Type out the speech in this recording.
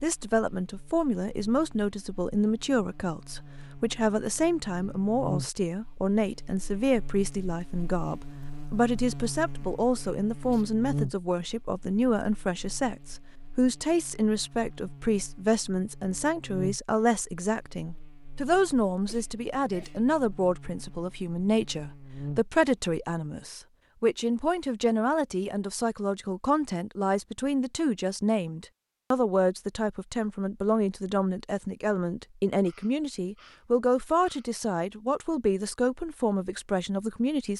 This development of formula is most noticeable in the maturer cults, which have at the same time a more austere, ornate and severe priestly life and garb, but it is perceptible also in the forms and methods of worship of the newer and fresher sects, whose tastes in respect of priests, vestments and sanctuaries are less exacting. To those norms is to be added another broad principle of human nature, the predatory animus, which in point of generality and of psychological content lies between the two just named. In other words, the type of temperament belonging to the dominant ethnic element in any community will go far to decide what will be the scope and form of expression of the community's